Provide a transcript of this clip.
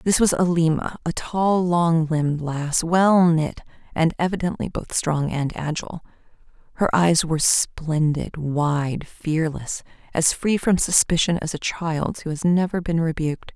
This was Alima, a tall, long-limbed lass, well-knit, and evidently both strong and agile. Her eyes were splendid, wide, fearless, as free from suspicion as a child's who has never been rebuked.